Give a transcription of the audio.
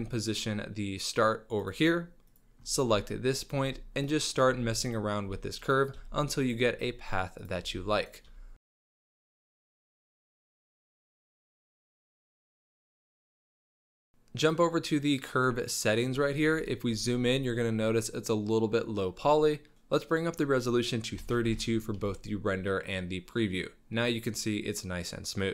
Position the start over here, select at this point, and just start messing around with this curve until you get a path that you like. Jump over to the curve settings right here. If we zoom in, you're going to notice it's a little bit low poly. Let's bring up the resolution to 32 for both the render and the preview. Now you can see it's nice and smooth.